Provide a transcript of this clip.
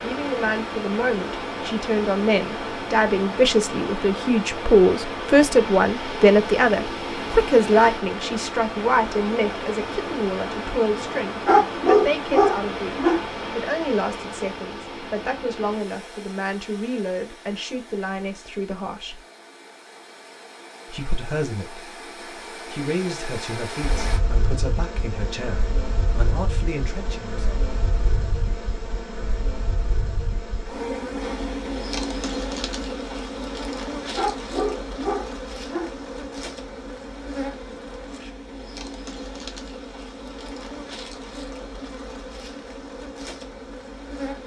Leaving the line for the moment, she turned on them, diving viciously with her huge paws, first at one, then at the other. Quick as lightning, she struck right and left as a kitten will at a toy string, but they kept out of reach. It only lasted seconds, but that was long enough for the man to reload and shoot the lioness through the heart. She put hers in it. He raised her to her feet and put her back in her chair, unartfully entrenching herself.